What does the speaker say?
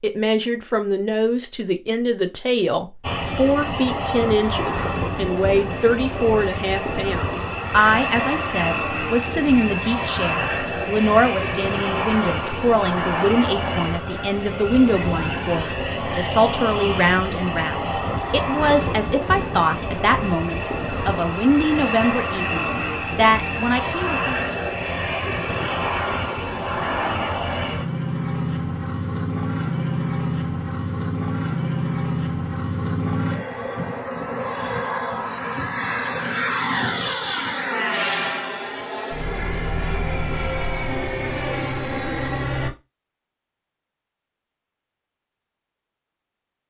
It measured from the nose to the end of the tail 4 feet 10 inches and weighed 34.5 pounds. I, as I said, was sitting in the deep chair. Lenora was standing in the window, twirling the wooden acorn at the end of the window blind cord, desultorily round and round. It was as if I thought at that moment of a windy November evening that, when I came to think of